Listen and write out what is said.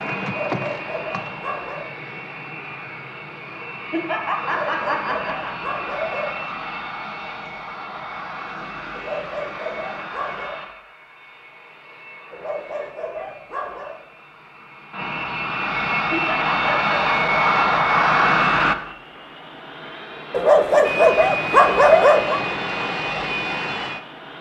(no speech)